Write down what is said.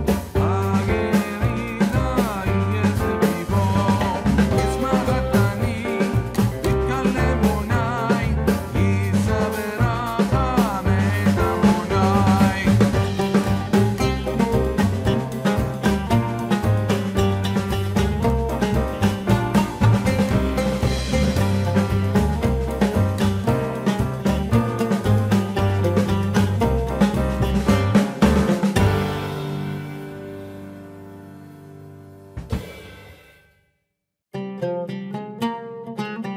(no speech)